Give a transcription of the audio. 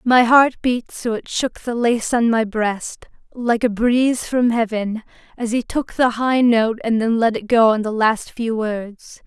My heart beat so it shook the lace on my breast, like a breeze from heaven, as he took the high note and then let it go on the last few words.